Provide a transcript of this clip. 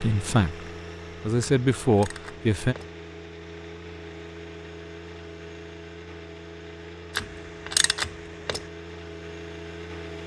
In fact, as I said before, the effect